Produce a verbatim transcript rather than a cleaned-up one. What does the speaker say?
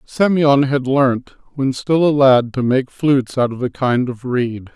Semyon had learnt, when still a lad, to make flutes out of a kind of reed.